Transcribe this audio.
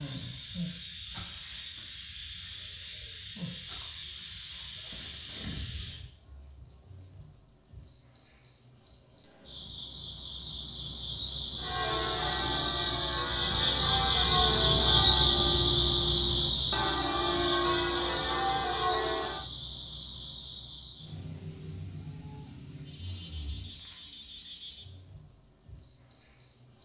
(no speech)